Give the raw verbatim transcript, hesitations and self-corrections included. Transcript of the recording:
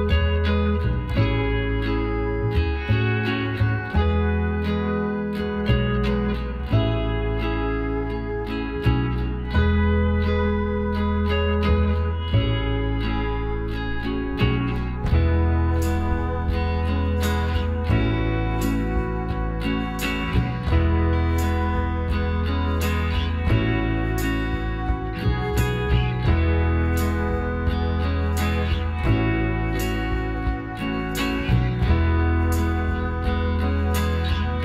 (no speech)